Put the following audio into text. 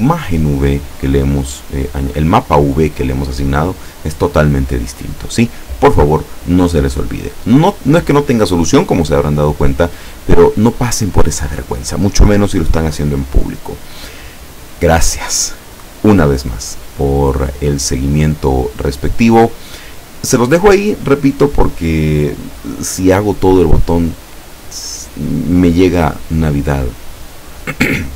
imagen V que le hemos, el mapa V que le hemos asignado es totalmente distinto, ¿sí? Por favor, no se les olvide. No es que no tenga solución, como se habrán dado cuenta, pero no pasen por esa vergüenza, mucho menos si lo están haciendo en público. Gracias una vez más por el seguimiento respectivo. Se los dejo ahí, repito, porque si hago todo el botón me llega Navidad